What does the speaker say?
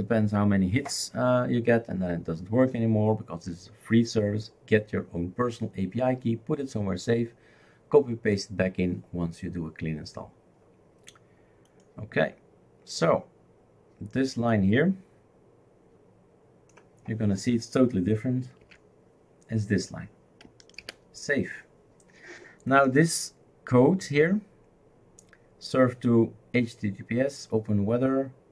Depends how many hits you get, and then it doesn't work anymore because it's a free service. Get your own personal API key, put it somewhere safe, copy paste it back in once you do a clean install. Okay, so this line here, you're gonna see it's totally different as this line. Save. Now this code here, serve to HTTPS open weather